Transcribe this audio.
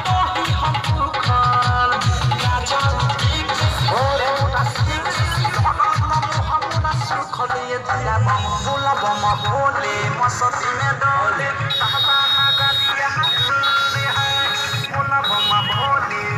(no speech)